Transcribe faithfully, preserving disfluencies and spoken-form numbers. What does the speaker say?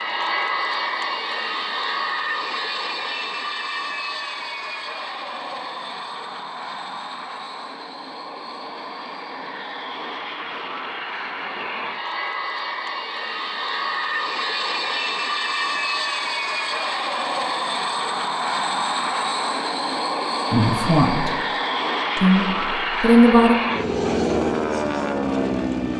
Forward. Put in the bottom.